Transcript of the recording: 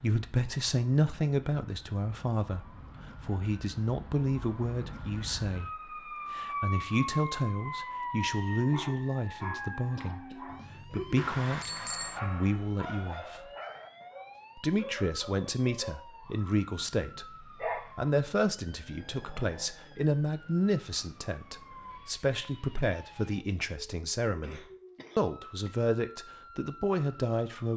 You had better say nothing about this to our father, for he does not believe a word you say. And if you tell tales, you shall lose your life into the bargain. But be quiet, and we will let you off." Demetrius went to meet her in regal state, and their first interview took place in a magnificent tent, specially prepared for the interesting ceremony. The result was a verdict that the boy had died from a